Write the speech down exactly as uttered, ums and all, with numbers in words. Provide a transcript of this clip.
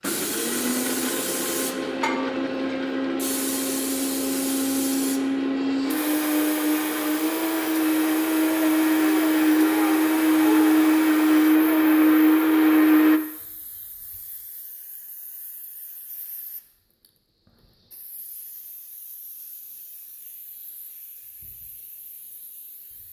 (no speech)